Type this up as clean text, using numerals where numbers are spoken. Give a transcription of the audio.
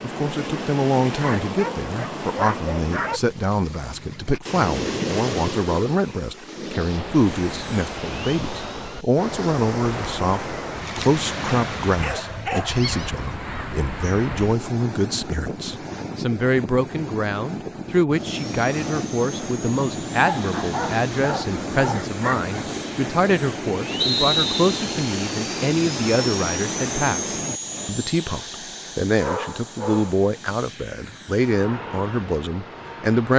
Of course it took them a long time to get there, for often they set down the basket to pick flowers, or watch a robin redbreast carrying food to its nestful of babies, or to run over the soft, close-cropped grass and chase each other in very joyful and good spirits. Some very broken ground, through which she guided her horse with the most admirable address and presence of mind, retarded her course and brought her closer to me than any of the other riders had passed. The teapot, and then she took the little boy out of bed, laid him on her bosom, and the